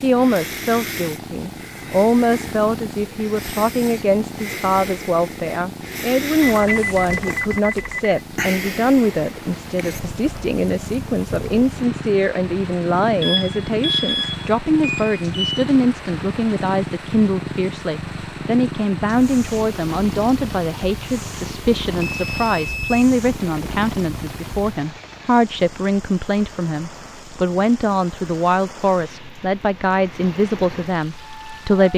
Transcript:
He almost felt guilty, almost felt as if he were plotting against his father's welfare. Edwin wondered why he could not accept and be done with it, instead of persisting in a sequence of insincere and even lying hesitations. Dropping his burden, he stood an instant, looking with eyes that kindled fiercely. Then he came bounding toward them, undaunted by the hatred, suspicion and surprise plainly written on the countenances before him. Hardship wrung complaint from him, but went on through the wild forest, led by guides invisible to them, till they